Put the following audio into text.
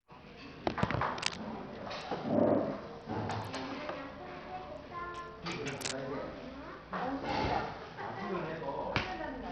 (no speech)